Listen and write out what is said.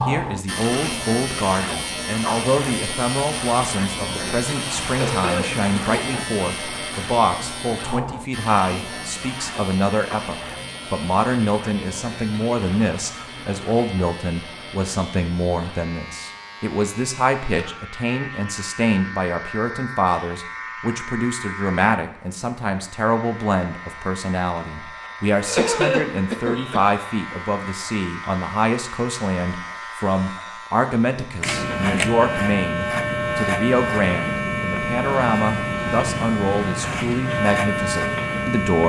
Here is the old garden, and although the ephemeral blossoms of the present springtime shine brightly forth, the box, full 20 feet high, speaks of another epoch. But modern Milton is something more than this, as old Milton was something more than this. It was this high pitch, attained and sustained by our Puritan fathers, which produced a dramatic and sometimes terrible blend of personality. We are 635 feet above the sea on the highest coastland from Argomenticus near York, Maine, to the Rio Grande, and the panorama thus unrolled is truly magnificent. The door